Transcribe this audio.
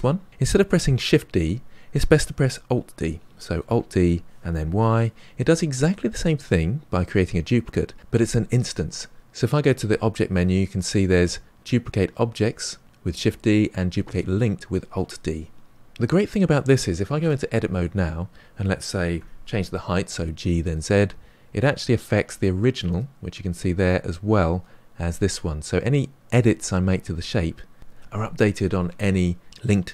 one. Instead of pressing Shift D, it's best to press Alt D. So Alt D and then Y. It does exactly the same thing by creating a duplicate, but it's an instance. So if I go to the object menu, you can see there's duplicate objects with Shift D and duplicate linked with Alt D. The great thing about this is if I go into edit mode now and let's say change the height, so G then Z, it actually affects the original, which you can see there, as well as this one. So any edits I make to the shape are updated on any linked